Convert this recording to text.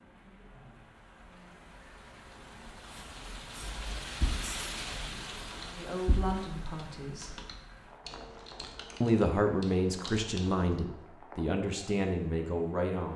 The old London parties. Only the heart remains Christian-minded. The understanding may go right on.